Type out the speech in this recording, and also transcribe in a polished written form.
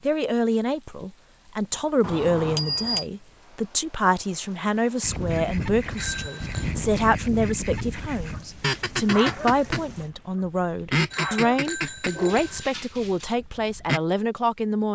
Very early in April, and tolerably early in the day, the two parties from Hanover Square and Berkeley Street set out from their respective homes to meet by appointment on the road. Drain, the great spectacle will take place at 11 o'clock in the morning.